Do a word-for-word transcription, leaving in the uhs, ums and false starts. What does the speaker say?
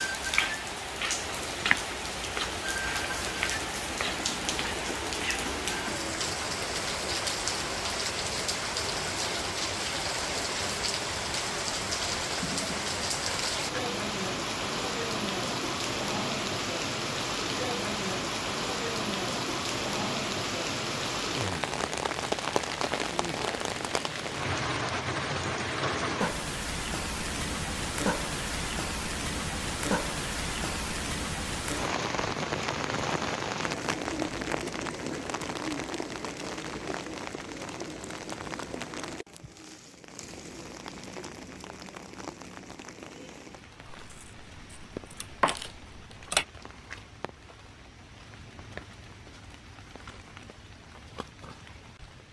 (no speech)